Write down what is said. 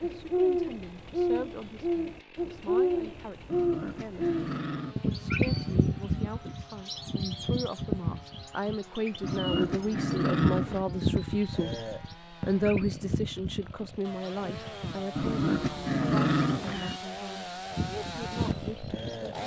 The superintendent served on his feet with smile and carelessness. Scarcely was he out of sight when he threw off the mask. "I am acquainted now with the reason of my father's refusal, and though his decision should cost me my life, I apologize to you privately and in my own home. He did not wish to persuade